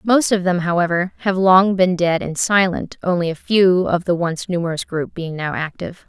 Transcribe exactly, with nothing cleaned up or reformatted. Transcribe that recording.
Most of them, however, have long been dead and silent, only a few of the once numerous group being now active.